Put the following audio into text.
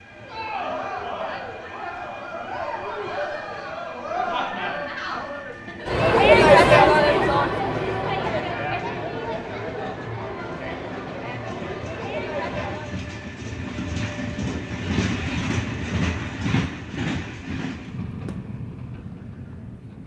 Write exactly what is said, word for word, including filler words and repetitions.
(no speech)